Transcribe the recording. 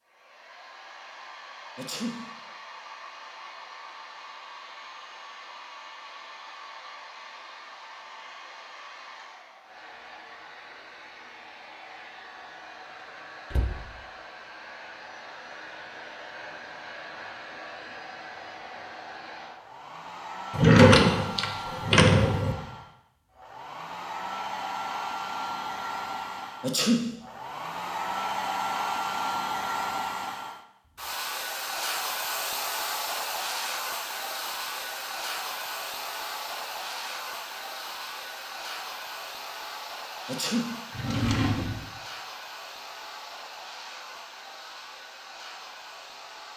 (no speech)